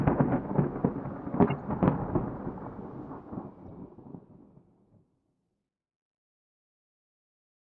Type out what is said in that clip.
(no speech)